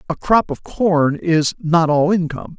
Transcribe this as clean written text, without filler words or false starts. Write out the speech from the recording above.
A crop of corn is not all income.